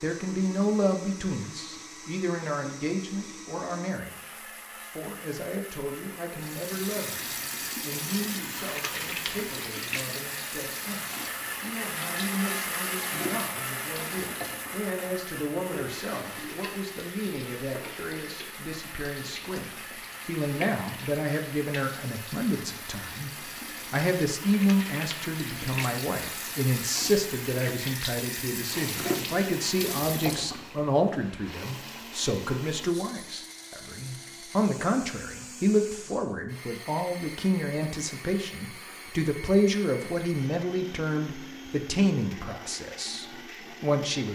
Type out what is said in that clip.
there can be no love between us, either in our engagement or our marriage. For, as I have told you, I can never love you, and you yourself are incapable of loving just him. You know how you make all this beyond what you do. And as to the woman herself, what was the meaning of that curious disappearing squint? Feeling now that I have given her an abundance of time, I have this evening asked her to become my wife, and insisted that I was entitled to a decision. If I could see objects unaltered through them, so could Mr. Wise. On the contrary, he looked forward with all the keener anticipation to the pleasure of what he mentally termed the taming process. Once she was